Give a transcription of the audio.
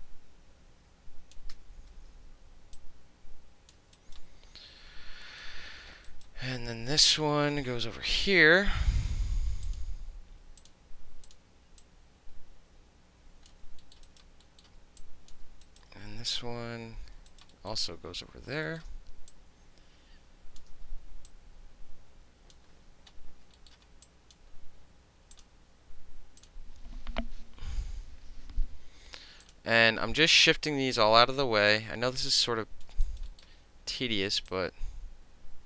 And then this one goes over here. And this one also goes over there. And I'm just shifting these all out of the way. I know this is sort of tedious, but